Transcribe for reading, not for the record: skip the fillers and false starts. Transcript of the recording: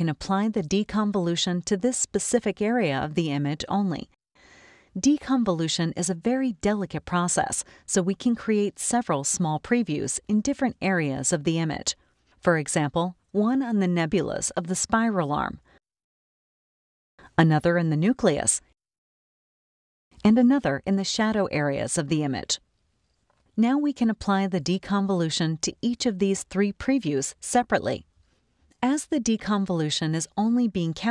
can apply the deconvolution to this specific area of the image only. Deconvolution is a very delicate process, so we can create several small previews in different areas of the image. For example, one on the nebulas of the spiral arm, another in the nucleus, and another in the shadow areas of the image. Now we can apply the deconvolution to each of these 3 previews separately. As the deconvolution is only being